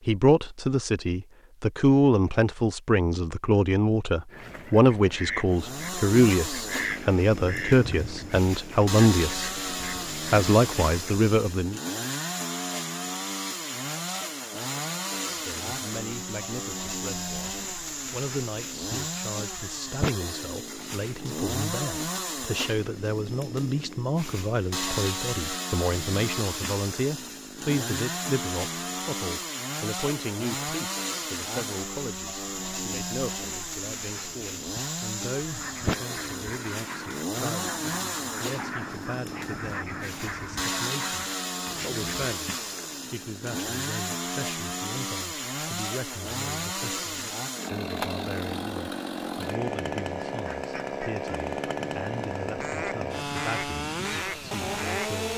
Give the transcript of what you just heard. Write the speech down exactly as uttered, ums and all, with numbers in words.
He brought to the city the cool and plentiful springs of the Claudian water, one of which is called Caeruleus, and the other Curtius and Albundius, as likewise the river of the many magnificent reservoirs. One of the knights who was charged with stabbing himself laid his bosom bare, to show that there was not the least mark of violence upon his body. For more information or to volunteer, please visit LibriVox dot org. In appointing new priests to the several colleges, he made no appointments without being sworn. And though he the absolute clarity, yet he forbade to them their business assassination. Notwithstanding, it was that of his own succession to the empire to be reckoned among the necessities of the barbarian war, of more than human size, appeared to him, and in the Latin tongue, the battle